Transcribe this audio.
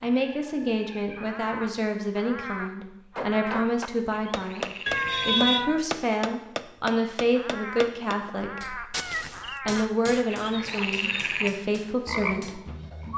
I make this engagement without reserves of any kind, and I promise to abide by it. If my proofs fail, on the faith of a good Catholic and the word of an honest woman, your faithful servant,